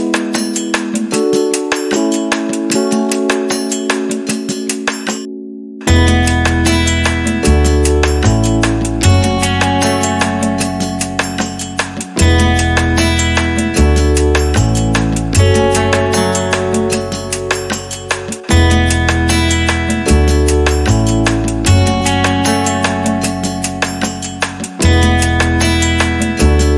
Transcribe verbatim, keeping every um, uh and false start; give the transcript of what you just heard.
(no speech)